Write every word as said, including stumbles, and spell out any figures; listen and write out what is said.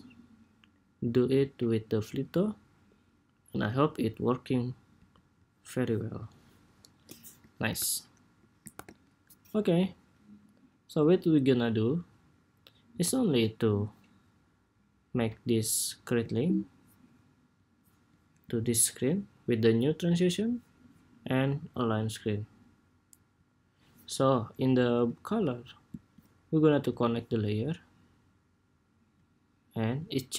do it with the Flipto, and I hope it working very well. Nice. Okay, so what we're gonna do is only to make this grid link to this screen with the new transition and align screen. So in the color, we're gonna to connect the layer, and it